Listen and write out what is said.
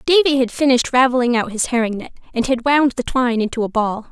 Davy had finished raveling out his herring net, and had wound the twine into a ball.